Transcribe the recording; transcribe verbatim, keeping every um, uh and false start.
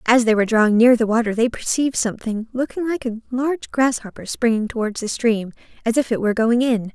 As they were drawing near the water, they perceived something looking like a large grasshopper springing towards the stream, as if it were going in.